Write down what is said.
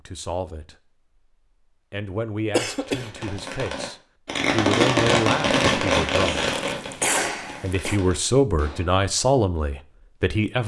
to solve it. And when we asked him to his face, he would only laugh if he were drunk. And if he were sober, deny solemnly that he ever